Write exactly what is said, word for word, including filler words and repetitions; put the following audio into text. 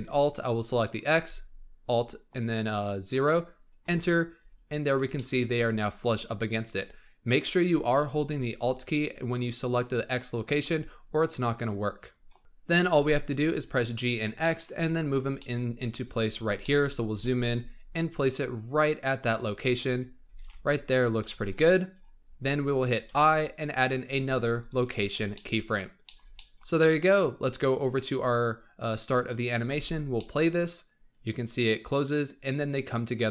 Alt, I will select the X, Alt, and then uh, zero, enter, and there we can see they are now flush up against it. Make sure you are holding the Alt key when you select the X location, or it's not going to work. Then all we have to do is press G and X and then move them in into place right here. So we'll zoom in and place it right at that location. Right there looks pretty good. Then we will hit I and add in another location keyframe. So there you go. Let's go over to our uh, start of the animation. We'll play this. You can see it closes and then they come together.